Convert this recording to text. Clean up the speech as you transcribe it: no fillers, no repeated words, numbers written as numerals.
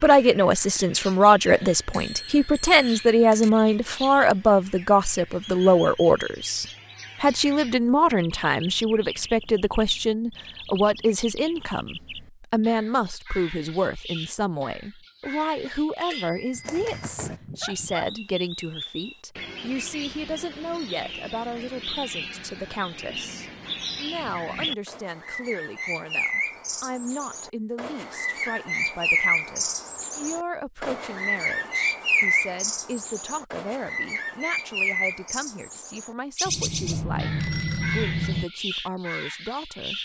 But I get no assistance from Roger at this point. He pretends that he has a mind far above the gossip of the lower orders. Had she lived in modern times, she would have expected the question, what is his income? A man must prove his worth in some way. "Why, whoever is this?" she said, getting to her feet. "You see, he doesn't know yet about our little present to the Countess. Now, understand clearly, Coronel. I'm not in the least frightened by the Countess. Your approaching marriage," he said, "is the talk of Araby. Naturally, I had to come here to see for myself what she was like. Glimpse of the chief armorer's daughter.